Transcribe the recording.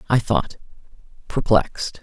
I thought, perplexed.